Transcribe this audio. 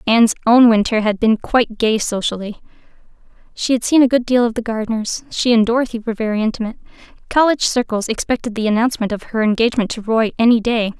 Anne's own winter had been quite gay socially. She had seen a good deal of the Gardners. She and Dorothy were very intimate. College circles expected the announcement of her engagement to Roy any day,